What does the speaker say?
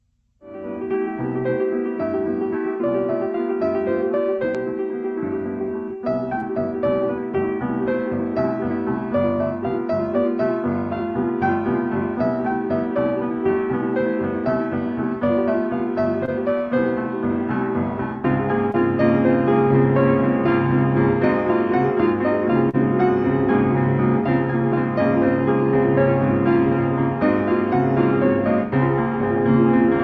(no speech)